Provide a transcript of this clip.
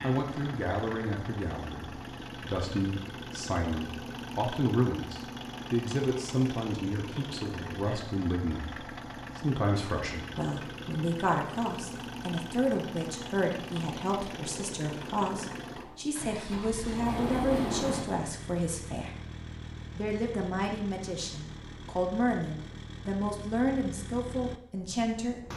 I went through gathering after gathering, dusty, silent, often ruins, the exhibits sometimes mere heaps of rust and lignin, sometimes freshened. But when they got across, and a third of which heard he had helped her sister across, she said he was to have whatever he chose to ask for his fare. There lived a mighty magician called Merlin, the most learned and skillful enchanter